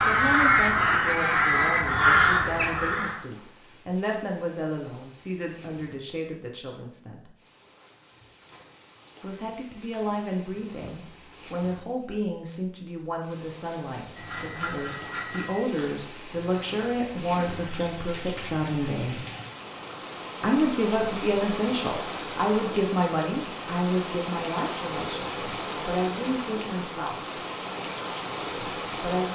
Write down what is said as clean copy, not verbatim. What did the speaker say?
But one is back at the door of the water dashing down a bathing suit, and left Mademoiselle alone, seated under the shade of the children's tent. She was happy to be alive and breathing, when her whole being seemed to be one with the sunlight, the color, the odors, the luxuriant warmth of some perfect southern day. I would give up the unessentials. I would give my money. I would give my life for my children. But I wouldn't give myself. But I